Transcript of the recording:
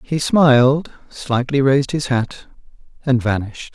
He smiled, slightly raised his hat, and vanished.